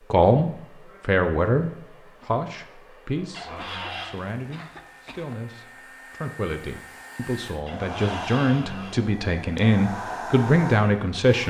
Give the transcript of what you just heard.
Calm, fair weather, hush, peace, serenity, stillness, tranquility. A simple song that just yearned to be taken in could bring down a concession